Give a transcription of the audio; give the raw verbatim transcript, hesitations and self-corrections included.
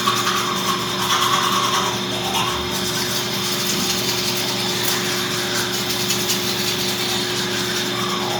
(no speech)